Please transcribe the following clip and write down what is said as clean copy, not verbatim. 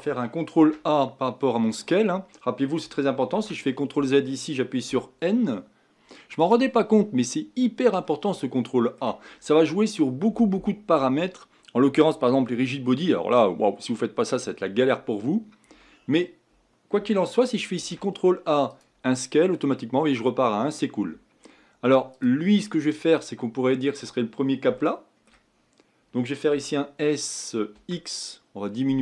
faire un CTRL A par rapport à mon scale. Hein. Rappelez-vous, c'est très important. Si je fais CTRL Z ici, j'appuie sur N. Je m'en rendais pas compte, mais c'est hyper important ce CTRL A. Ça va jouer sur beaucoup de paramètres. En l'occurrence, par exemple, les rigid body. Alors là, wow, si vous ne faites pas ça, ça va être la galère pour vous. Mais quoi qu'il en soit, si je fais ici CTRL A, un scale, automatiquement, et je repars à 1, c'est cool. Alors, lui, ce que je vais faire, c'est qu'on pourrait dire que ce serait le premier cap là. Donc, je vais faire ici un SX. On va diminuer